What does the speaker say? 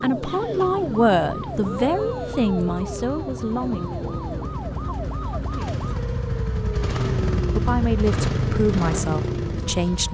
And upon my word, the very thing my soul was longing for. Hope I may live to prove myself a changed